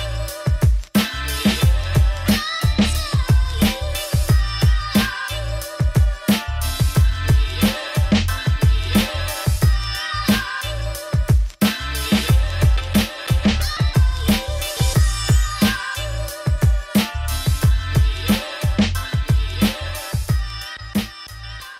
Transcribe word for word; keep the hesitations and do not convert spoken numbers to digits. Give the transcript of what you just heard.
(no speech)